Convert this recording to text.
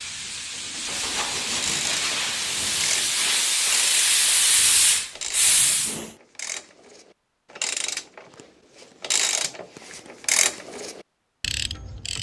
(no speech)